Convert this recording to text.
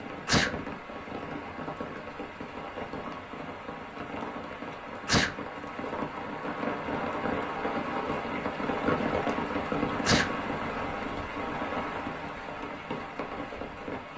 (no speech)